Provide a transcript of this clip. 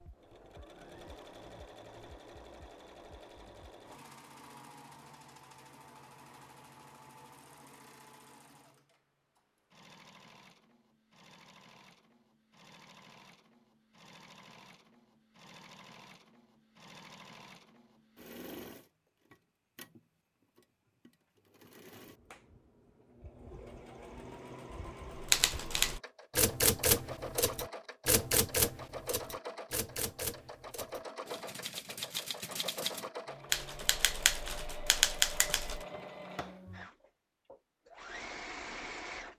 (no speech)